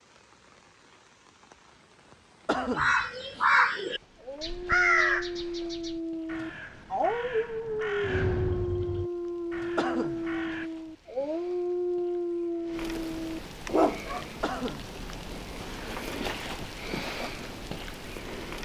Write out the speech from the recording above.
(no speech)